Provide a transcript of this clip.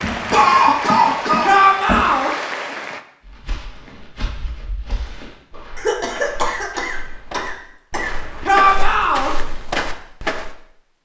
Come on! Come on!